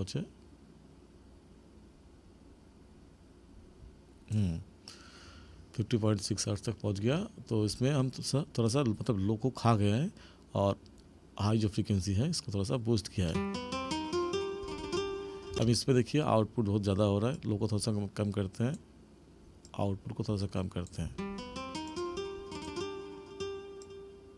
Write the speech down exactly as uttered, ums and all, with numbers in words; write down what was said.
হচ্ছে fifty point six आठ तक पहुंच गया। तो इसमें हम थोड़ा सा मतलब लो को खा गए हैं और हाई जो फ्रीक्वेंसी है इसको थोड़ा सा बूस्ट किया है। अब इसमें देखिए आउटपुट बहुत ज़्यादा हो रहा है, लो को थोड़ा सा कम करते हैं, आउटपुट को थोड़ा सा कम करते हैं।